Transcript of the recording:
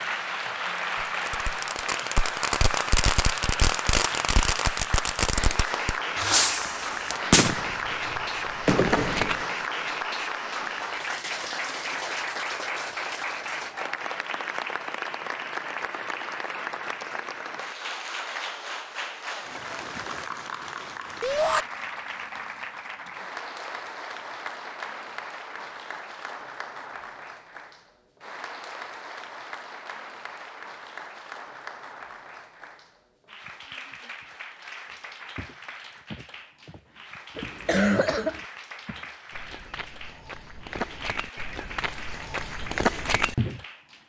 (no speech)